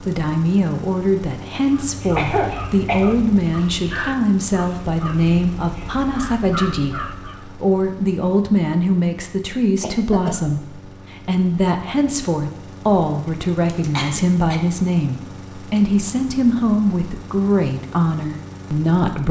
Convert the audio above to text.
The daimyo ordered that henceforth the old man should call himself by the name of Hanasakajiji, or the old man who makes the trees to blossom, and that henceforth all were to recognize him by this name. And he sent him home with great honor, not